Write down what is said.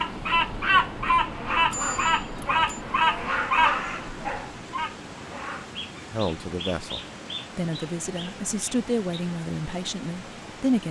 Held to the vessel. Then other visitor, as he stood there waiting rather impatiently. Then again